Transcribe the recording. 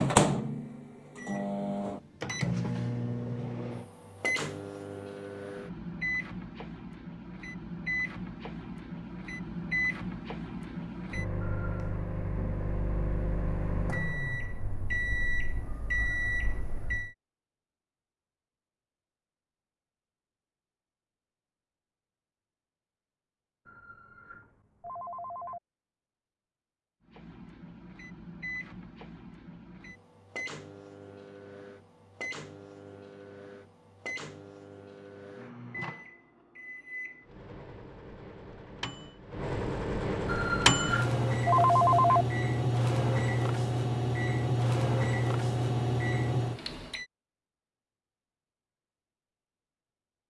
(no speech)